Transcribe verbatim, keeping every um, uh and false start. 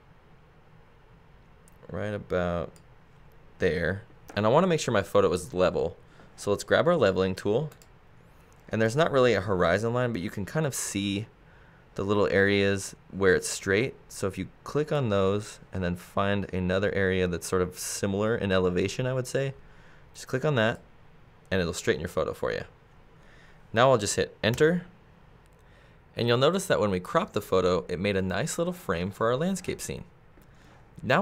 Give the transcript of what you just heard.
right about there. And I want to make sure my photo is level. So let's grab our leveling tool. And there's not really a horizon line, but you can kind of see the little areas where it's straight. So if you click on those and then find another area that's sort of similar in elevation, I would say, just click on that and it'll straighten your photo for you. Now I'll just hit enter. And you'll notice that when we cropped the photo, it made a nice little frame for our landscape scene.